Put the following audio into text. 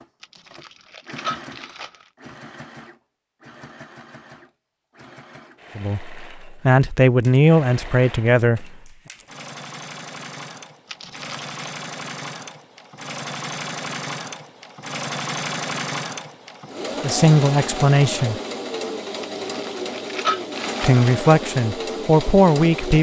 And they would kneel and pray together. A single explanation. Reflection. For poor weak people